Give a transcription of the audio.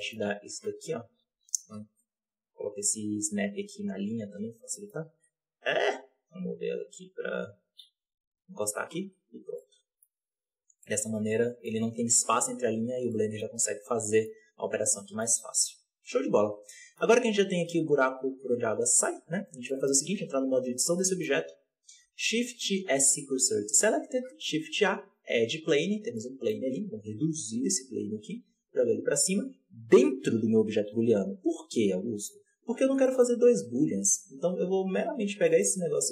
Deixa eu dar isso daqui, ó. Coloca esse snap aqui na linha também, facilitar. Vamos mover ela aqui para encostar aqui e pronto. Dessa maneira, ele não tem espaço entre a linha e o Blender já consegue fazer a operação aqui mais fácil. Show de bola! Agora que a gente já tem aqui o buraco por onde a água sai, né? A gente vai fazer o seguinte, entrar no modo de edição desse objeto. Shift S Cursor Selected, Shift A, Edge Plane, temos um plane ali, vamos reduzir esse plane aqui, jogar ele para cima, dentro do meu objeto booleano. Por quê, Augusto? Porque eu não quero fazer 2 booleans. Então eu vou meramente pegar esse negócio